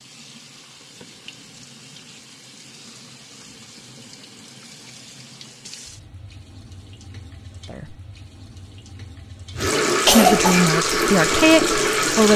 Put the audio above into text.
There. Choose between the archaic or